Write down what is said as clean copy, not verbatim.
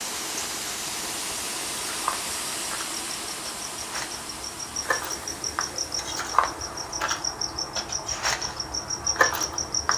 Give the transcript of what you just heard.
(no speech)